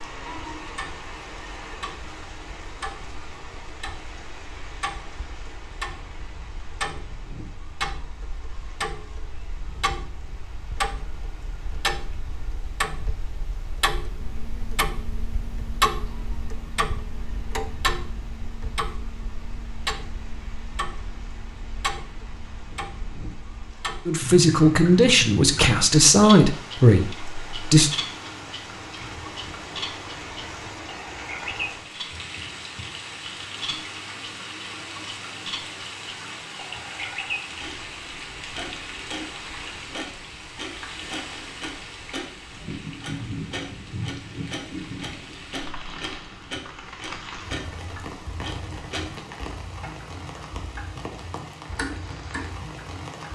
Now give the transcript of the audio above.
Good physical condition was cast aside. 3.